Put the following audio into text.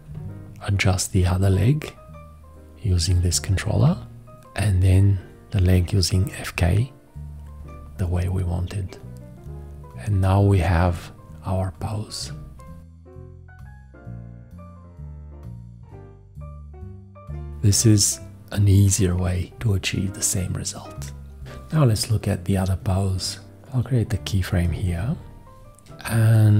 adjust the other leg using this controller, and then the leg using FK the way we wanted. And now we have our pose. This is an easier way to achieve the same result. Now let's look at the other pose. I'll create the keyframe here, and